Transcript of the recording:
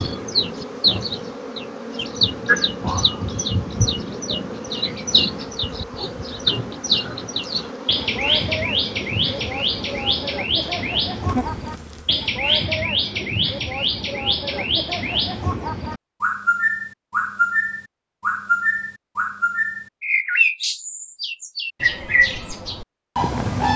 (no speech)